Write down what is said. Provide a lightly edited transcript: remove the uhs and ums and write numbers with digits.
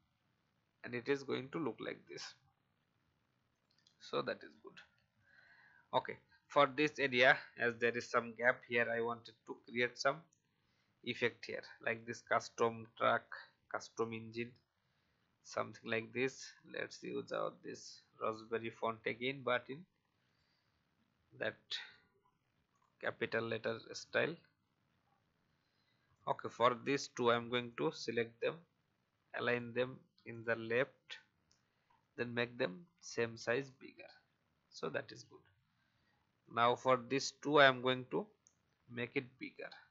and it is going to look like this. So that is good. Okay, for this area, as there is some gap here, I wanted to create some effect here, like this custom truck, custom engine, something like this. Let's use this Raspberry font again, but in that capital letter style. Okay, for these two I am going to select them, align them in the left, then make them same size bigger. So that is good. Now for these two I am going to make it bigger.